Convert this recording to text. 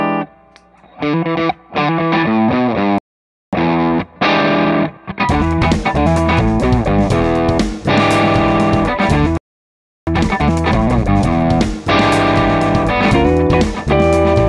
(no speech)